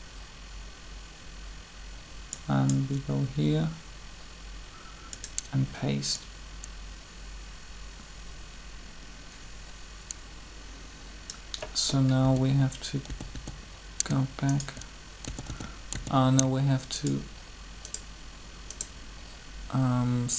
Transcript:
and we go here and paste. So now we have to go back. Now we have to